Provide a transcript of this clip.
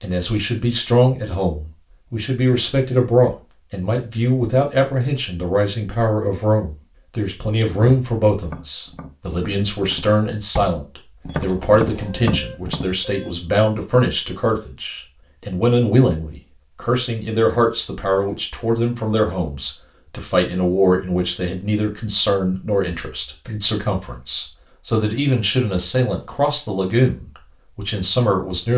And as we should be strong at home, we should be respected abroad, and might view without apprehension the rising power of Rome. There's plenty of room for both of us. The Libyans were stern and silent. They were part of the contingent which their state was bound to furnish to Carthage, and went unwillingly, cursing in their hearts the power which tore them from their homes, to fight in a war in which they had neither concern nor interest in circumference, so that even should an assailant cross the lagoon, which in summer was nearly